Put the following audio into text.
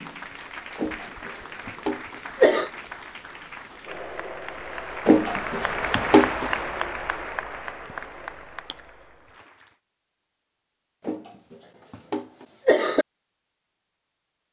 (no speech)